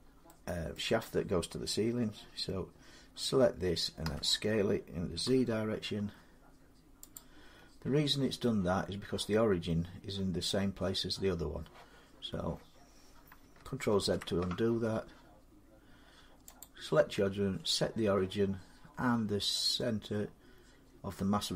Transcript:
shaft that goes to the ceiling. So select this and then scale it in the Z direction. The reason it's done that is because the origin is in the same place as the other one. So Control Z to undo that. Select your joint, set the origin and the centre of the mass